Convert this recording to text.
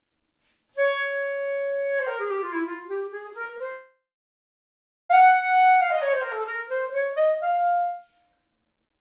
(no speech)